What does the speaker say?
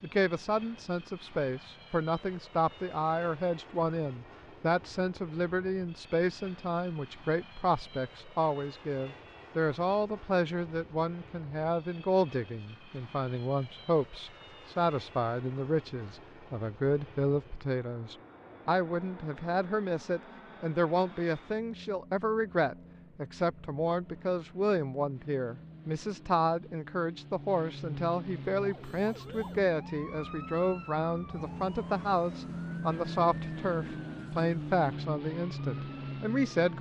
It gave a sudden sense of space, for nothing stopped the eye or hedged one in, that sense of liberty in space and time which great prospects always give. There is all the pleasure that one can have in gold-digging, in finding one's hopes satisfied in the riches of a good hill of potatoes. I wouldn't have had her miss it, and there won't be a thing she'll ever regret, except to mourn because William wasn't here. Mrs. Todd encouraged the horse until he fairly pranced with gaiety as we drove round to the front of the house on the soft turf, plain facts on the instant, and we said